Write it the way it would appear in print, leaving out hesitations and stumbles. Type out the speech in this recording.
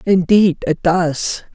Indeed, it does.